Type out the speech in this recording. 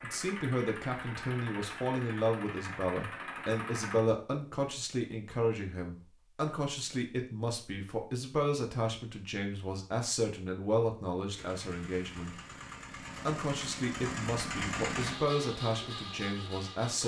It seemed to her that Captain Tony was falling in love with Isabella, and Isabella unconsciously encouraging him. Unconsciously it must be, for Isabella's attachment to James was as certain and well acknowledged as her engagement. Unconsciously it must be, for Isabella's attachment to James was as certain